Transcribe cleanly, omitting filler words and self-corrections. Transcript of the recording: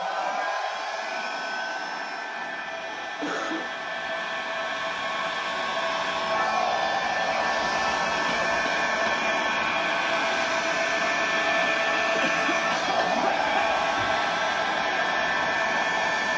(no speech)